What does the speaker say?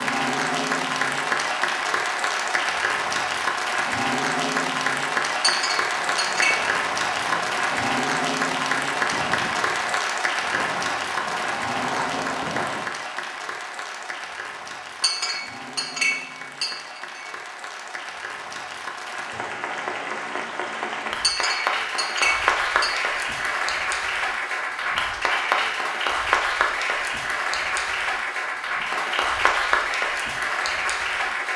(no speech)